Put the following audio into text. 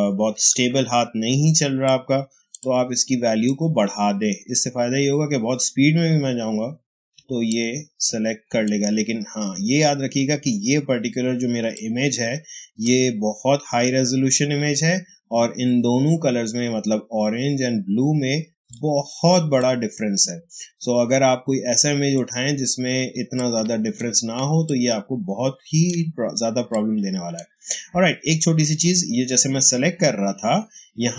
बहुत स्टेबल हाथ नहीं चल रहा आपका, तो आप इसकी वैल्यू को बढ़ा दें। इससे फ़ायदा ये होगा कि बहुत स्पीड में भी मैं जाऊँगा तो ये सेलेक्ट कर लेगा। लेकिन हाँ, ये याद रखिएगा कि ये पर्टिकुलर जो मेरा इमेज है ये बहुत हाई रेजोल्यूशन इमेज है और इन दोनों कलर्स में मतलब ऑरेंज एंड ब्लू में बहुत बड़ा डिफरेंस है। सो अगर आप कोई ऐसा इमेज उठाएं जिसमें इतना ज़्यादा डिफरेंस ना हो तो ये आपको बहुत ही ज़्यादा प्रॉब्लम देने वाला है। ऑलराइट, एक छोटी सी चीज़, ये जैसे मैं सेलेक्ट कर रहा था यहाँ